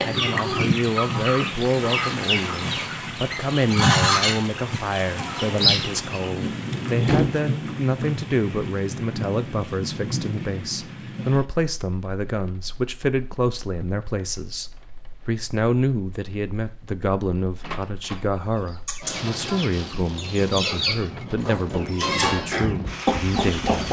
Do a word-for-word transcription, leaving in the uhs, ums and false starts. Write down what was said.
I can offer you a very poor welcome only, but come in now and I will make a fire, for the night is cold. They had then nothing to do but raise the metallic buffers fixed in the base, and replace them by the guns, which fitted closely in their places. Rhys now knew that he had met the goblin of Adachigahara, the story of whom he had often heard, but never believed to be true, in daytime.